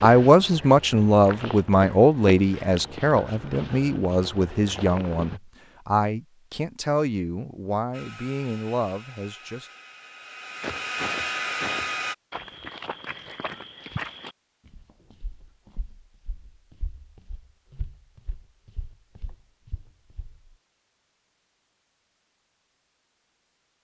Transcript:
I was as much in love with my old lady as Carol evidently was with his young one. I can't tell you why being in love has just...